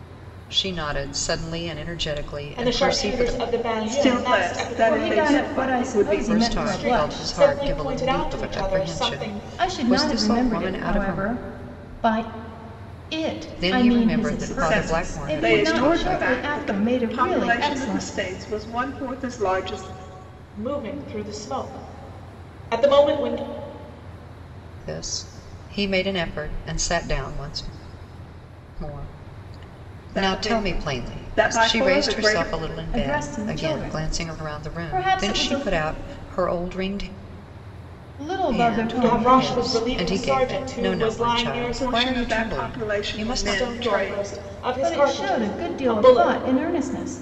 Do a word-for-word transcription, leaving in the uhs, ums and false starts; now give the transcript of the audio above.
She nodded, suddenly and energetically, and, and the sharpshooters of the band still fast. That is what I suppose he meant by felt his heart give a little leap of apprehension. I should not have remembered it, however, by it. Then I he mean remembered that Father Blackmore had they ignored the fact that the made a population really of the States was one-fourth as large as moving through the smoke. At the moment when this, he made an effort and sat down once more. That now tell me plainly. She raised herself a little in bed, again glancing around the room. Perhaps then she put out her old ringed little hand, and he gave it. No, no, my child. Why are you trembling? You must not. But it showed a good deal of thought and earnestness.